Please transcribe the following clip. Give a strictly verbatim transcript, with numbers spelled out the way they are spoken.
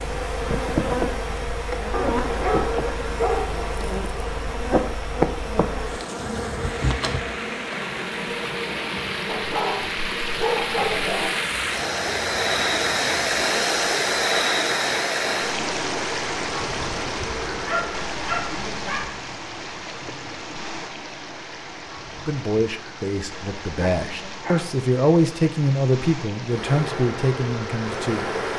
Good boyish face looked abashed. Of course, if you're always taking in other people, your turn to be taken in comes too.